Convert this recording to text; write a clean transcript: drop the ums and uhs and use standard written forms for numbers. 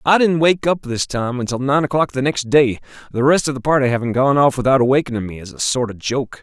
I didn't wake up this time until 9 o'clock the next day, the rest of the party having gone off without awakening me as a sort of joke.